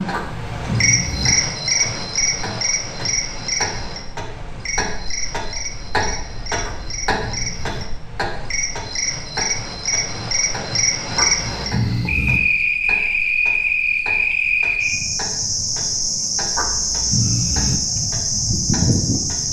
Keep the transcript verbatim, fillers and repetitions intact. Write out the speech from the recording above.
(no speech)